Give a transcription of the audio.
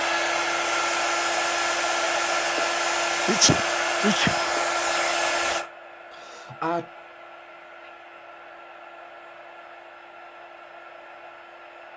Uh,